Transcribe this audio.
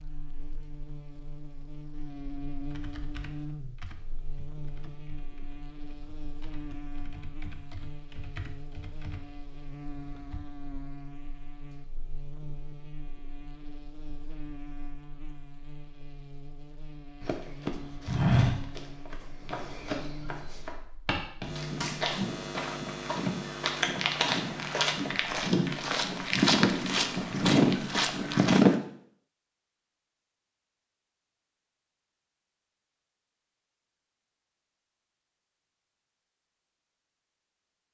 (no speech)